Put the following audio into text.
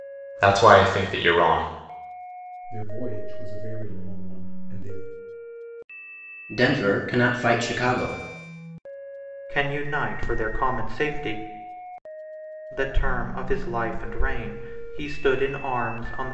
That's why I think that you're wrong. Their voyage was a very long one, and they... Denver cannot fight Chicago. Can unite for their common safety. The term of his life and reign, he stood in arms on